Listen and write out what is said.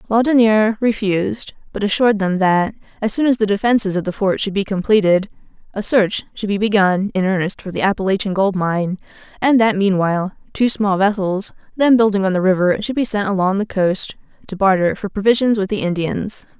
Laudonnière refused, but assured them that, as soon as the defenses of the fort should be completed, a search should be begun in earnest for the Appalachian gold mine, and that meanwhile 2 small vessels, then building on the river, should be sent along the coast to barter for provisions with the Indians.